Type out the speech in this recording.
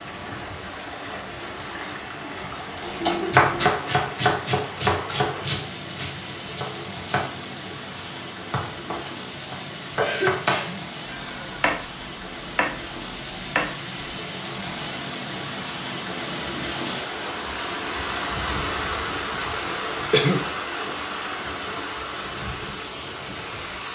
(no speech)